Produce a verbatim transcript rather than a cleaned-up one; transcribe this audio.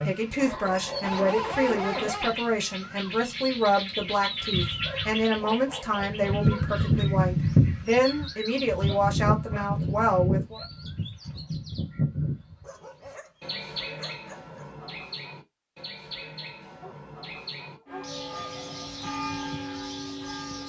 Take a toothbrush and wet it freely with this preparation and briskly rub the black teeth, and in a moment's time they will be perfectly white. Then immediately wash out the mouth well with